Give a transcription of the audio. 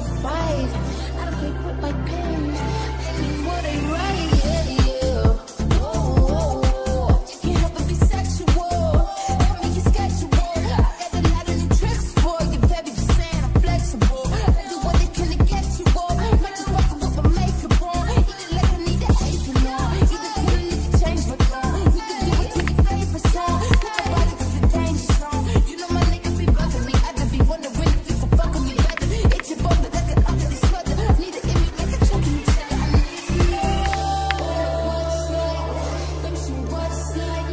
(no speech)